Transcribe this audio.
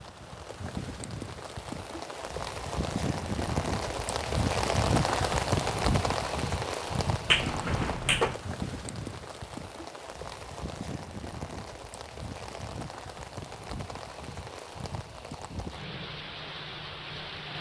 (no speech)